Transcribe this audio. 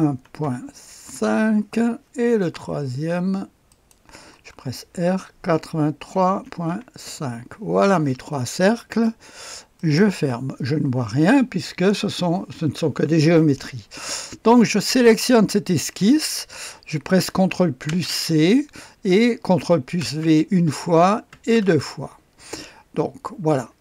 1.5 et le troisième, je presse R, 83.5. Voilà mes 3 cercles. Je ferme. Je ne vois rien puisque ce ne sont que des géométries. Donc je sélectionne cette esquisse, je presse CTRL plus C et CTRL plus V une fois et 2 fois. Donc voilà.